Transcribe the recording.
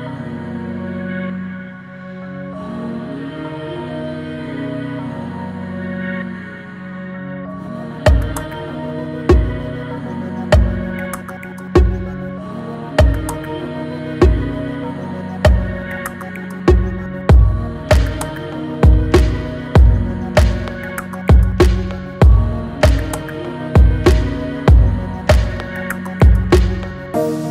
(no speech)